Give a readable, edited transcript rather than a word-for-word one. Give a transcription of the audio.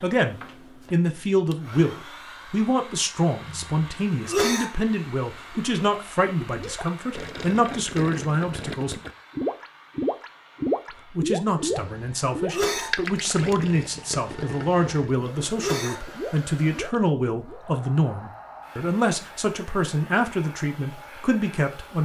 Again, in the field of will, we want the strong, spontaneous, independent will, which is not frightened by discomfort and not discouraged by obstacles, which is not stubborn and selfish, but which subordinates itself to the larger will of the social group and to the eternal will of the norm, unless such a person after the treatment could be kept on